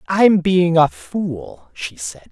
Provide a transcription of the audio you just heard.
"I'm being a fool," she said.